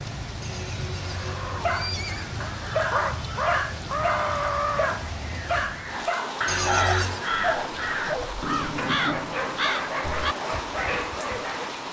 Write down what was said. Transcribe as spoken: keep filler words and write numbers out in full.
(no speech)